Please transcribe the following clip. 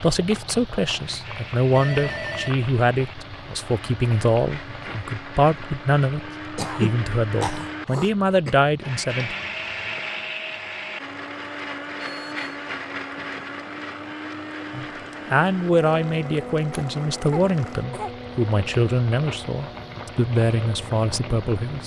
Was a gift so precious that no wonder she who had it was for keeping it all and could part with none of it, even to her daughter. My dear mother died in 17. And where I made the acquaintance of Mr. Warrington, who my children never saw, stood bearing as far as the Purple Hills.